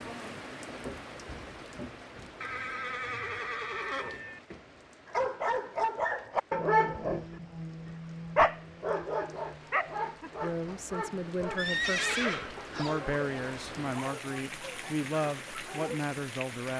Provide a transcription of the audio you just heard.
Since Midwinter had first seen it. More barriers, my Marguerite. We love what matters Eldoret.